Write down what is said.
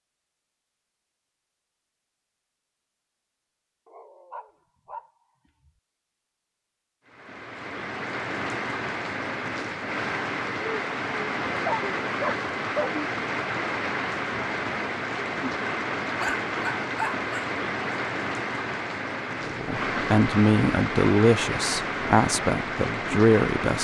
And me a delicious aspect of dreary